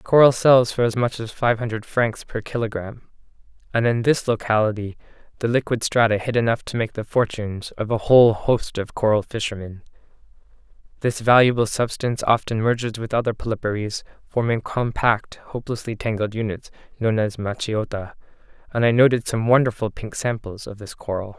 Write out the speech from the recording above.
Coral sells for as much as 500 francs per kilogram, and in this locality, the liquid strata hid enough to make the fortunes of a whole host of coral fishermen. This valuable substance often merges with other polypary, forming compact, hopelessly tangled units known as machiota, and I noted some wonderful pink samples of this coral.